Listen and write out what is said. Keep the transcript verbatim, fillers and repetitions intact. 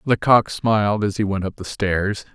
Lecoq smiled as he went up the stairs.